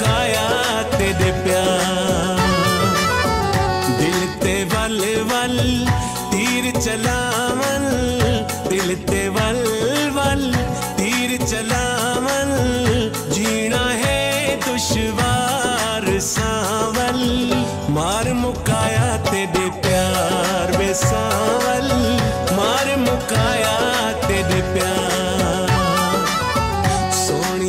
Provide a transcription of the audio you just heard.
काया तेरे प्यार दिल ते वल वल तीर चलावन दिल ते वल वल तीर चलावन जीना है दुश्वार सांवल मार मुकाया तेरे प्यार में सांवल मार मुकाया तेरे प्यार